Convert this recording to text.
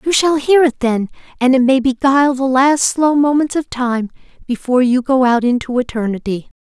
You shall hear it then, and it may beguile the last slow moments of time before you go out into eternity.